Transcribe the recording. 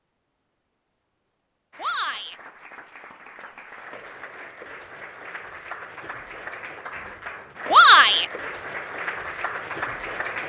Why? Why?